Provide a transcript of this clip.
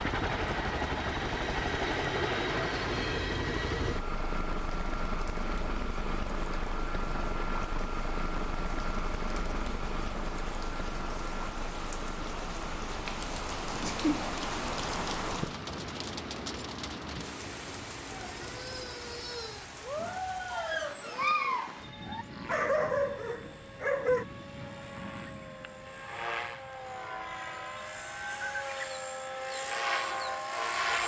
(no speech)